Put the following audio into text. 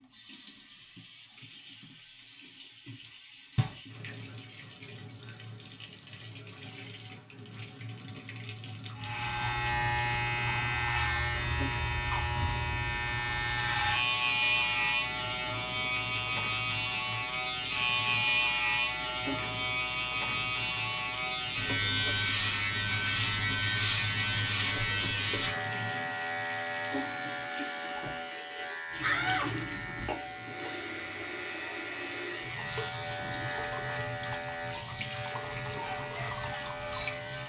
(no speech)